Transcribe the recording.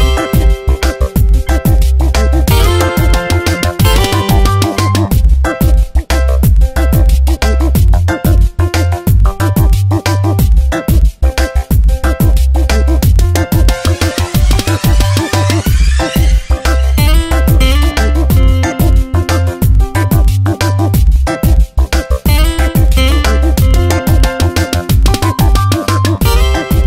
(no speech)